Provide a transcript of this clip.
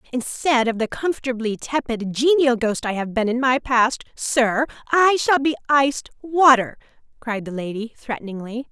Instead of the comfortably tepid, genial ghost I have been in my past, sir, I shall be iced water," cried the lady threateningly.